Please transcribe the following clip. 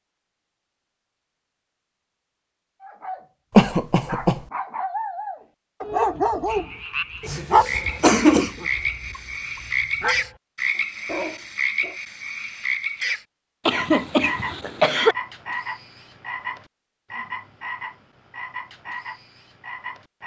(no speech)